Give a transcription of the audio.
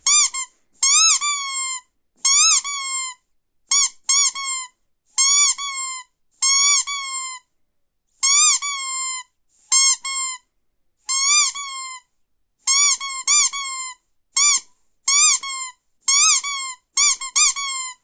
(no speech)